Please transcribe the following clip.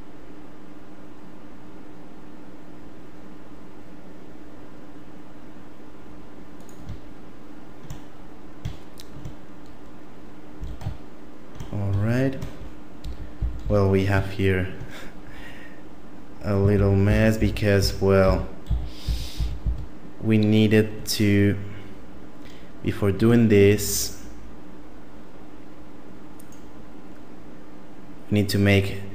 Alright, well, we have here a little mess because, well, we needed to, before doing this, we need to make